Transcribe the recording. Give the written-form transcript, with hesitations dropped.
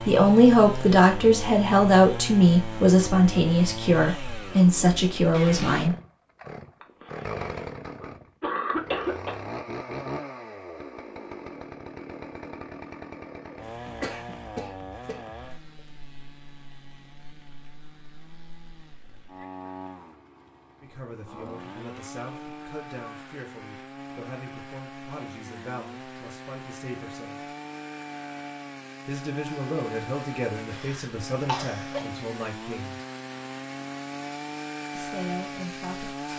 The only hope the doctors had held out to me was a spontaneous cure, and such a cure was mine. We cover the field, and at the south, cut down fearfully, though having performed prodigies of valor, must fight to save herself. His division alone had held together in the face of the southern attack until night came. Sail in tropic